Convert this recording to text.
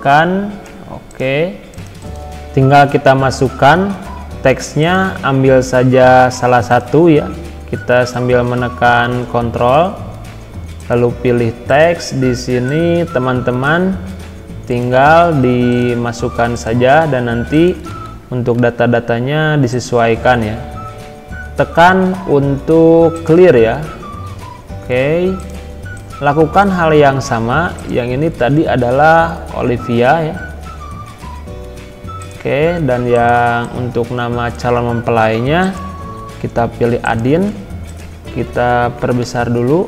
kan. Oke, tinggal kita masukkan teksnya, ambil saja salah satu ya. Kita sambil menekan kontrol lalu pilih teks. Di sini teman-teman tinggal dimasukkan saja dan nanti untuk data-datanya disesuaikan ya. Tekan untuk clear ya. Oke, lakukan hal yang sama. Yang ini tadi adalah Olivia ya. Oke, dan yang untuk nama calon mempelainya kita pilih Adin, kita perbesar dulu.